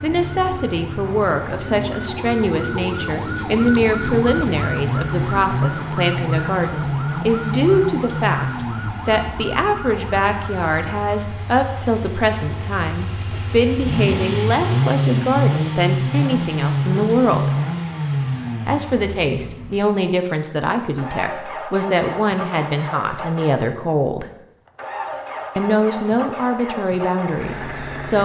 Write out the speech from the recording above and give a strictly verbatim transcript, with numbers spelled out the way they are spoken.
The necessity for work of such a strenuous nature in the mere preliminaries of the process of planting a garden is due to the fact that the average backyard has, up till the present time, been behaving less like a garden than anything else in the world. As for the taste, the only difference that I could detect was that one had been hot and the other cold, and knows no arbitrary boundaries.